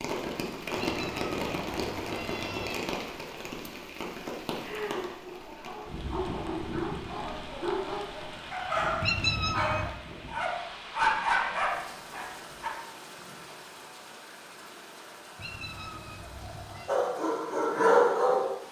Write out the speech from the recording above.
(no speech)